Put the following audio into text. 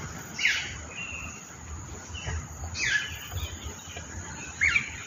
(no speech)